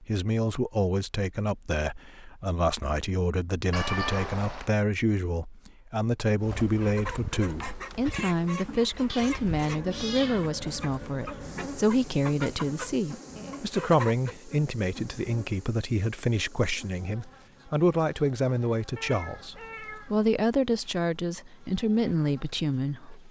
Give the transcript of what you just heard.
His meals were always taken up there, and last night he ordered the dinner to be taken up there as usual, and the table to be laid for 2. In time, the fish complained to Manu that the river was too small for it, so he carried it to the sea. Mr. Cromering intimated to the innkeeper that he had finished questioning him, and would like to examine the waiter Charles, while the other discharges intermittently bitumen.